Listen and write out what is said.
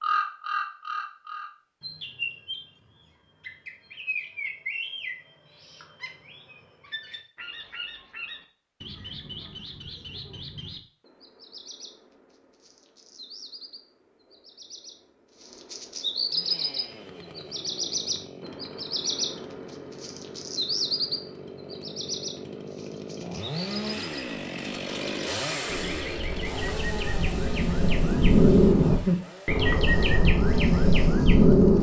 (no speech)